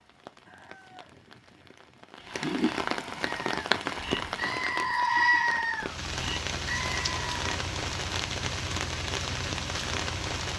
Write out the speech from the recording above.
(no speech)